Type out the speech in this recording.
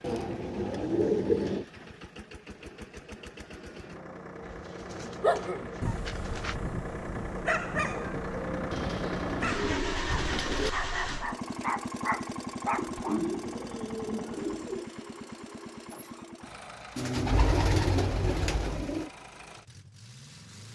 (no speech)